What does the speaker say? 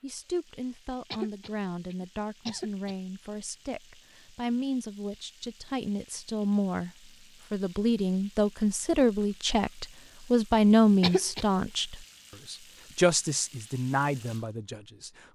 He stooped and felt on the ground in the darkness and rain for a stick by means of which to tighten it still more, for the bleeding, though considerably checked, was by no means staunched. Justice is denied them by the judges,